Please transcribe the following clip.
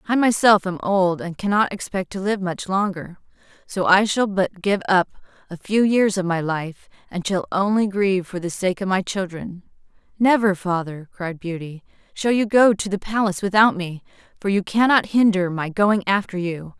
I myself am old and cannot expect to live much longer, so I shall but give up a few years of my life, and shall only grieve for the sake of my children." "Never, father," cried Beauty, "shall you go to the palace without me, for you cannot hinder my going after you,